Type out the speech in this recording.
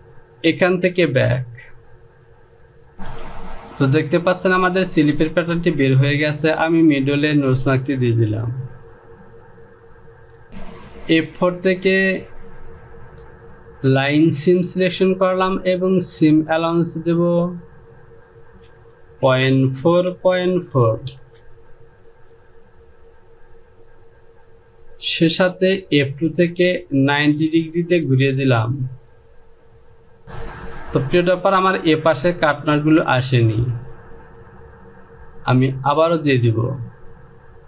এখান থেকে ব্যাক। তো দেখতে পাচ্ছেন আমাদের স্লিপের প্যাটার্নটি বের হয়ে গেছে। আমি মিডলে নোজ মার্কটি দিয়ে দিলাম। F4 থেকে লাইন সিম সিলেকশন করলাম এবং সিম অ্যালাউন্স দেব 0.4 সে সাথে F2 থেকে 90 ডিগ্রিতে ঘুরিয়ে দিলাম। তো প্রিয় ড্রপার আমার এ পাশে কাটনারগুলো আসেনি, আমি আবারও দিয়ে দিব।